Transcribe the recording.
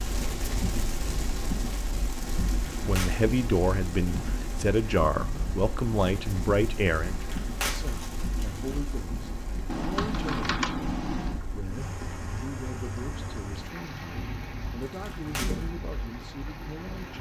When the heavy door had been set ajar, welcome light and bright air and